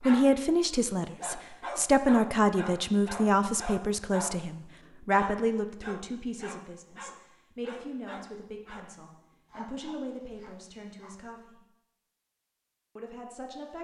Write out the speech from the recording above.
When he had finished his letters, Stepan Arkadyevitch moved the office papers close to him, rapidly looked through 2 pieces of business, made a few notes with a big pencil, and pushing away the papers, turned to his coffee. Would have had such an effect